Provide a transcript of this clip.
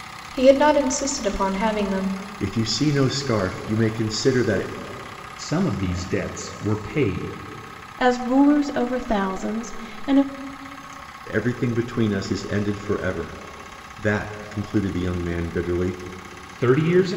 He had not insisted upon having them. If you see no scarf, you may consider that some of these debts were paid. As rulers over thousands, and everything between us is ended forever. That, concluded the young man bitterly. 30 years